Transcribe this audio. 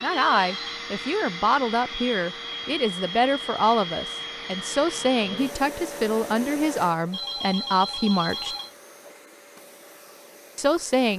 Not I. If you are bottled up here, it is the better for all of us." And so saying, he tucked his fiddle under his arm, and off he marched. So saying,